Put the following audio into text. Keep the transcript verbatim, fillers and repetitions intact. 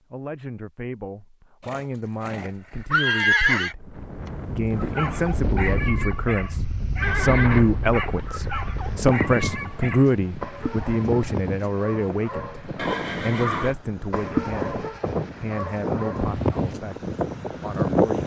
A legend or fable, lying in the mind and continually repeated, gained insensibly at each recurrence some new eloquence, some fresh congruity with the emotion it had already awakened, and was destined to wake again, and have no practical effect on our fortunes.